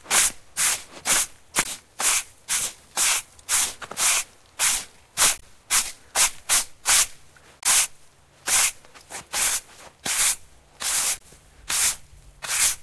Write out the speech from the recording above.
(no speech)